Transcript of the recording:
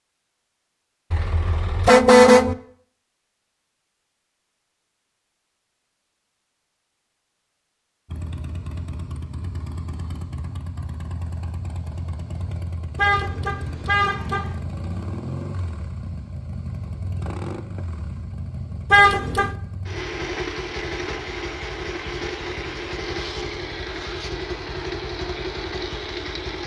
(no speech)